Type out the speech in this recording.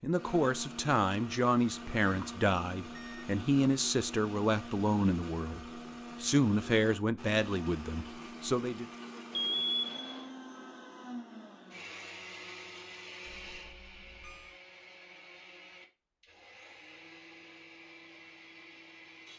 In the course of time, Johnny's parents died, and he and his sister were left alone in the world. Soon affairs went badly with them, so they did.